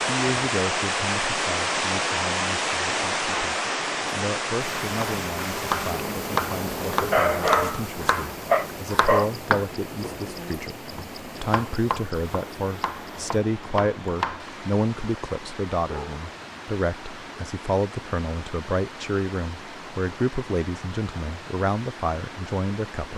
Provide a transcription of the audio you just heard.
years ago she had come to society to meet someone in the street, and though at first her mother-in-law Mrs. Platt was inclined to look upon her contemptuously, as a poor, delicate, useless creature, time proved to her that for steady, quiet work no one could eclipse her daughter-in-law. Direct, as he followed the Colonel into a bright, cheery room, where a group of ladies and gentlemen were round the fire enjoying their cup